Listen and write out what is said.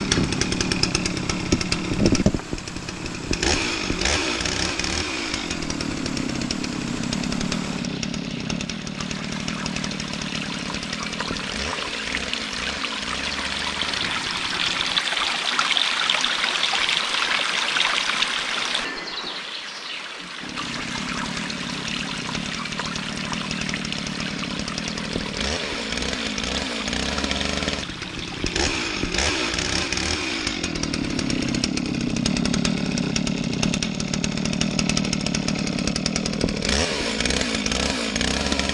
(no speech)